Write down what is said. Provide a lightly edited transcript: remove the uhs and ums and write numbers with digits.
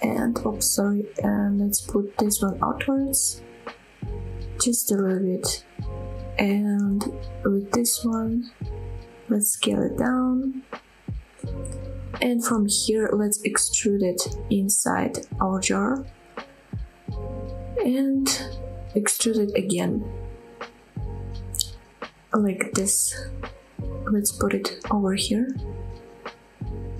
and oops, sorry, and let's put this one outwards just a little bit, and with this one let's scale it down, and from here let's extrude it inside our jar and extrude it again like this. Let's put it over here